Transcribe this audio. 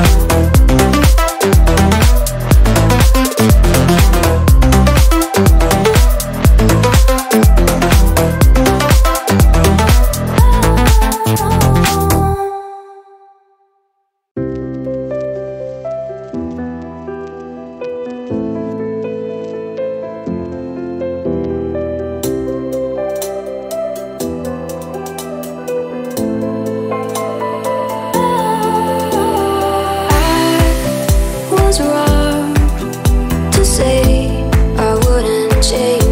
(no speech)